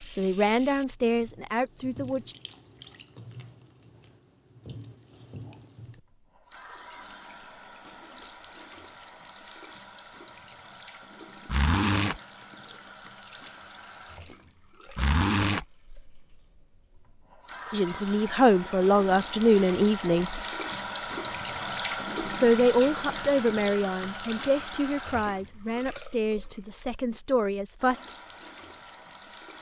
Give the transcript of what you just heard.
So they ran downstairs and out through the wood. To leave home for a long afternoon and evening. So they all hopped over Marianne, and deaf to her cries, ran upstairs to the second story as fast